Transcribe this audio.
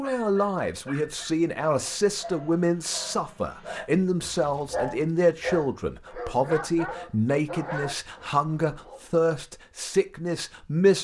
All our lives we have seen our sister women suffer in themselves and in their children. Poverty, nakedness, hunger, thirst, sickness, misery.